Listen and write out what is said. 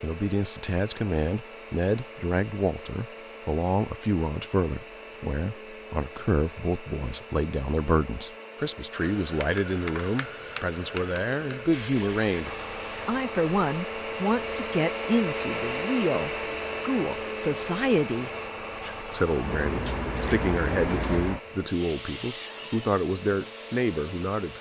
In obedience to Tad's command, Ned dragged Walter along a few rods further, where, on a curve, both boys laid down their burdens. Christmas tree was lighted in the room, presents were there, and good humor reigned. I, for one, want to get into the real school society, said old Granny, sticking her head between the two old people, who thought it was their neighbor who nodded.